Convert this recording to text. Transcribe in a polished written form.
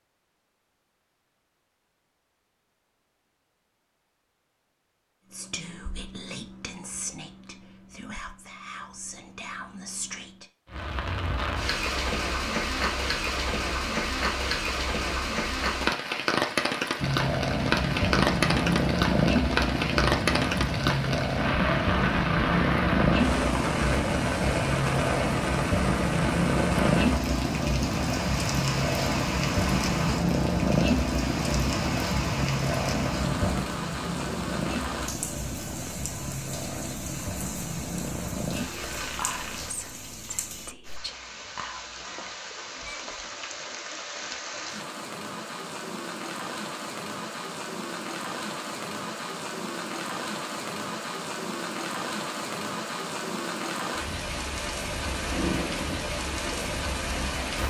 Stu, it leaked and snaked throughout the house and down the street.